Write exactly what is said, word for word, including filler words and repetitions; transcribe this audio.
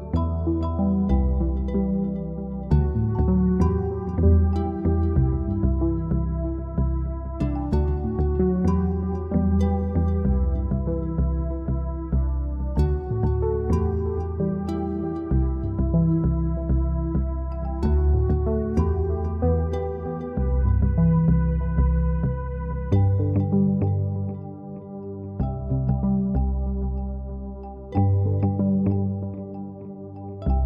(no speech)